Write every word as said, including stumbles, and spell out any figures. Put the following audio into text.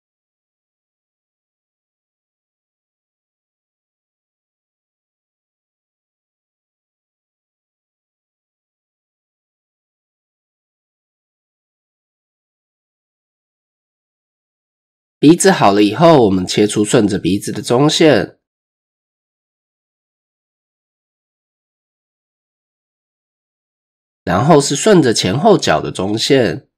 鼻子好了以后，我们切出顺着鼻子的中线。然后是顺着前后脚的中线。